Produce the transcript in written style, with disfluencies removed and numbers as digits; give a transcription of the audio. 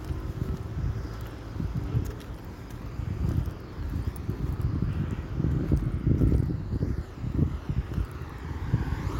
(no speech)